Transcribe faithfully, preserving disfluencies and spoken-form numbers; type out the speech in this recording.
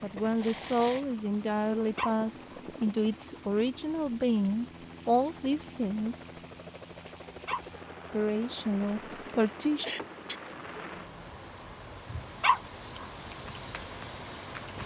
But when the soul is entirely passed into its original being, all these things, separation or partition,